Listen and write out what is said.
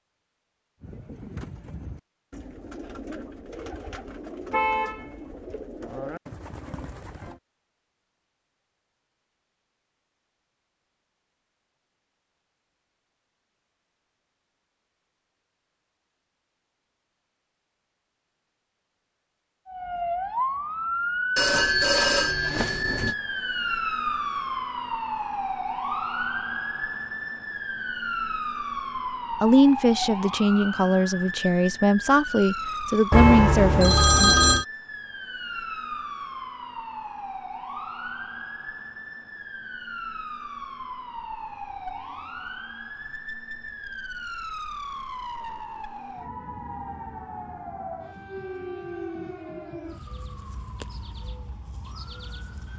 A lean fish of the changing colors of the cherry swam softly to the glimmering surface.